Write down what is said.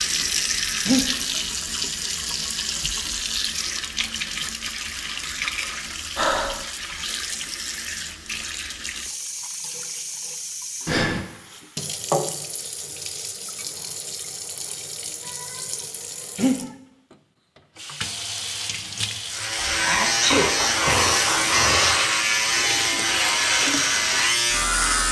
(no speech)